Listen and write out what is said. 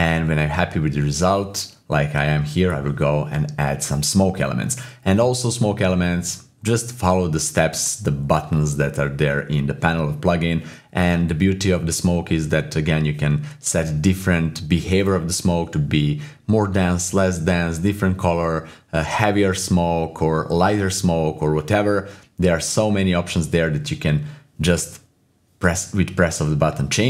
And when I'm happy with the result, like I am here, I will go and add some smoke elements. And also smoke elements, just follow the steps, the buttons that are there in the panel of plugin. And the beauty of the smoke is that, again, you can set different behavior of the smoke to be more dense, less dense, different color, heavier smoke or lighter smoke or whatever. There are so many options there that you can just with press of the button change.